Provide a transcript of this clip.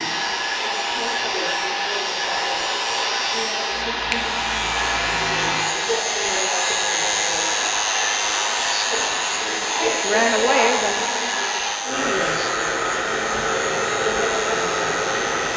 Yes, yes, definitely. It ran away, but